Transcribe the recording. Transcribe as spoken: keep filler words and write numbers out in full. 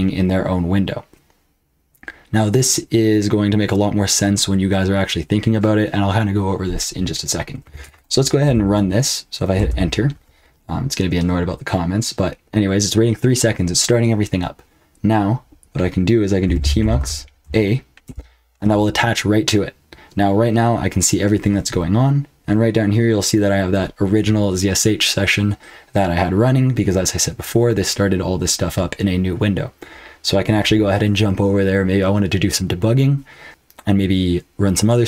in their own window. Now, this is going to make a lot more sense when you guys are actually thinking about it, and I'll kind of go over this in just a second. So let's go ahead and run this. So if I hit enter, um, it's going to be annoyed about the comments, but anyways, it's waiting three seconds. It's starting everything up. Now, what I can do is I can do tmux a, and that will attach right to it. Now, right now, I can see everything that's going on. And right down here, you'll see that I have that original Z S H session that I had running, because as I said before, this started all this stuff up in a new window. So I can actually go ahead and jump over there. Maybe I wanted to do some debugging and maybe run some other